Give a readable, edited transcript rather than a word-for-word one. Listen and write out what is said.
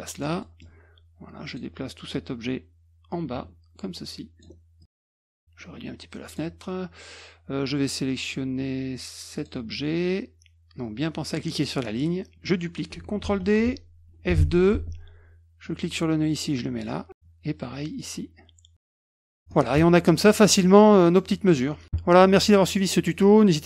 passe là. Voilà, je déplace tout cet objet en bas, comme ceci. Je réduis un petit peu la fenêtre. Je vais sélectionner cet objet. Donc bien penser à cliquer sur la ligne. Je duplique. CTRL D, F2. Je clique sur le nœud ici, je le mets là. Et pareil ici. Voilà, et on a comme ça facilement nos petites mesures. Voilà, merci d'avoir suivi ce tuto. N'hésitez